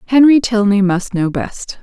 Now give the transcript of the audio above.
Henry Tilney must know best.